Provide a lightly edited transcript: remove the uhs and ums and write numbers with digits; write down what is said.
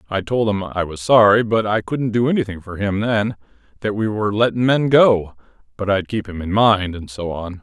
I told him I was sorry, but I couldn't do anything for him then, that we were letting men go, but I'd keep him in mind and so on.